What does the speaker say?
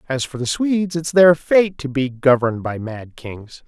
As for the Swedes, it's their fate to be governed by mad kings.